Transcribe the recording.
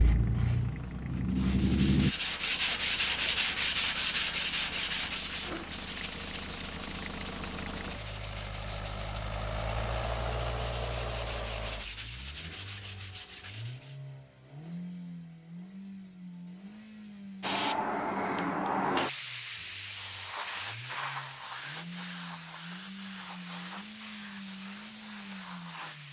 (no speech)